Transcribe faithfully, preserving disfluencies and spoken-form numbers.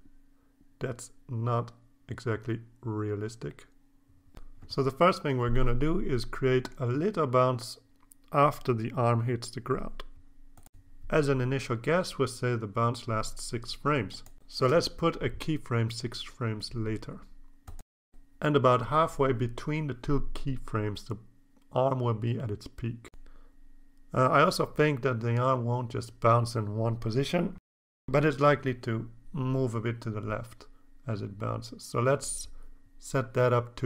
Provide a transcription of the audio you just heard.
That's not exactly realistic. So the first thing we're going to do is create a little bounce after the arm hits the ground. As an initial guess, we'll say the bounce lasts six frames. So let's put a keyframe six frames later. And about halfway between the two keyframes, the arm will be at its peak. Uh, I also think that the arm won't just bounce in one position, but it's likely to move a bit to the left as it bounces. So let's set that up to